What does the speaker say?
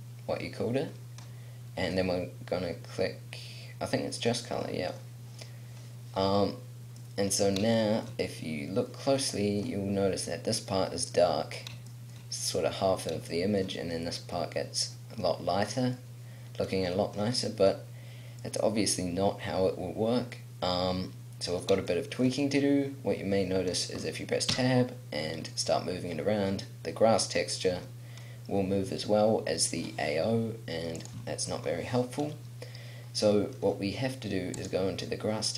what you called it, and then we're going to click, I think it's just color, yeah. And so now if you look closely, you'll notice that this part is dark, sort of half of the image, and then this part gets a lot lighter, looking a lot nicer, but that's obviously not how it will work. So we've got a bit of tweaking to do. What you may notice is if you press tab and start moving it around, the grass texture will move as well as the AO, and that's not very helpful. So what we have to do is go into the grass